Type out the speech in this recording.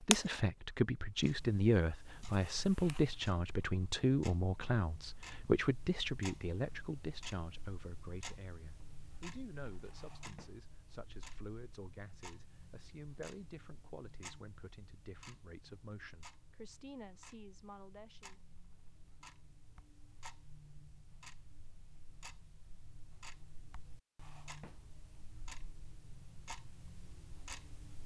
This effect could be produced in the Earth by a simple discharge between two or more clouds, which would distribute the electrical discharge over a greater area. We do know that substances, such as fluids or gases, assume very different qualities when put into different rates of motion. Christina sees Monaldeschi.